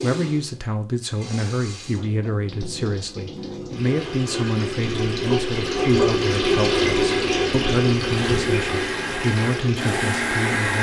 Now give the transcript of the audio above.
Whoever used the towel did so in a hurry, he reiterated seriously. It may have been someone afraid to leave any sort of clue out there at Felt House. No blood in the conversation, paid more attention to us being in